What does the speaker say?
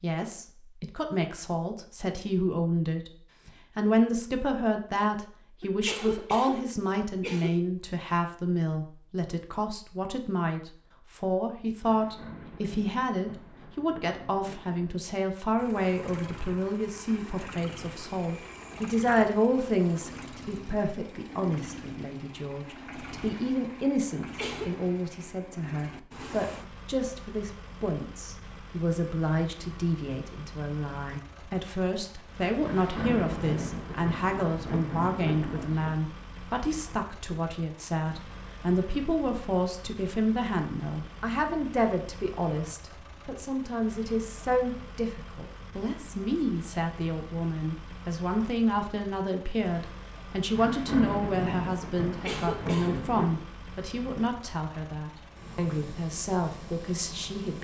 "Yes, it could make salt," said he who owned it; and when the skipper heard that, he wished with all his might and main to have the mill, let it cost what it might, for, he thought, if he had it, he would get off having to sail far away over the perilous sea for plates of salt. He desired of all things to be perfectly honest with Lady George, to be even innocent in all that he said to her, but just for this once he was obliged to deviate into a lie. At first they would not hear of this, and haggled and bargained with the man, but he stuck to what he had said, and the people were forced to give him the hand mill. "I have endeavoured to be honest, but sometimes it is so difficult." "Bless me," said the old woman, as one thing after another appeared, and she wanted to know where her husband had got the mill from, but he would not tell her that. Angry with herself because she had